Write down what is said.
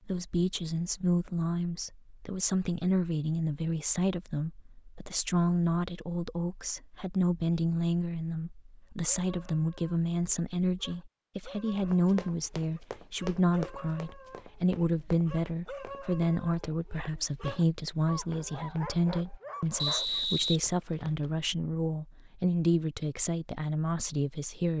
Those beaches and smooth limes, there was something enervating in the very sight of them; but the strong knotted old oaks had no bending languor in them. The sight of them would give a man some energy. If Hetty had known he was there, she would not have cried, and it would have been better, for then Arthur would perhaps have behaved as wisely as he had intended. Which they suffered under Russian rule, and endeavoured to excite the animosity of his hearers.